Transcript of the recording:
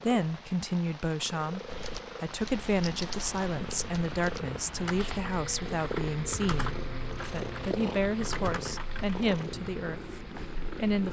"Then," continued Beauchamp, "I took advantage of the silence and the darkness to leave the house without being seen." But he bare his horse and him to the earth, and in the